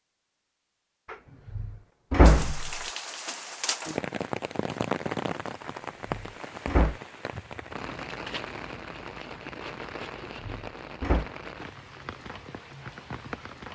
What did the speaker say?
(no speech)